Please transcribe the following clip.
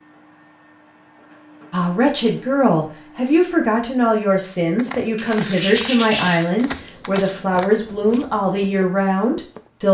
Ah, wretched girl, have you forgotten all your sins, that you come hither to my island, where the flowers bloom all the year round?